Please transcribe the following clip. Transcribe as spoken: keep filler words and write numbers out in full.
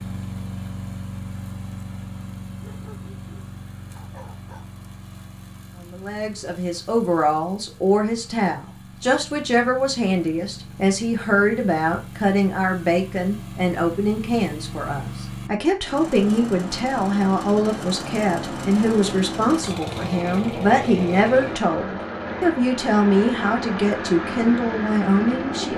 On the legs of his overalls or his towel, just whichever was handiest, as he hurried about cutting our bacon and opening cans for us. I kept hoping he would tell how Olaf was kept and who was responsible for him, but he never told. "Have you tell me how to get to Kendall, Wyoming?" she